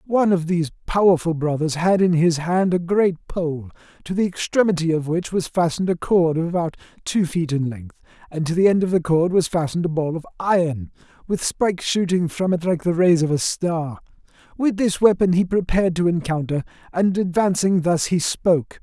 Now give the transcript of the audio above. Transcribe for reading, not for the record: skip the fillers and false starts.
One of these powerful brothers had in his hand a great pole, to the extremity of which was fastened a cord of about 2 feet in length, and to the end of the cord was fastened a ball of iron, with spikes shooting from it like the rays of a star. With this weapon he prepared to encounter, and advancing thus he spoke.